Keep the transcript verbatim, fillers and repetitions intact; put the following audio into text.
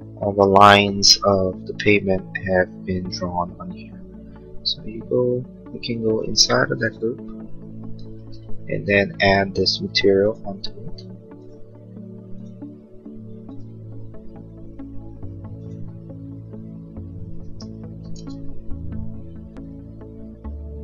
all the lines of the pavement have been drawn on here. So you go, you can go inside of that loop and then add this material onto it.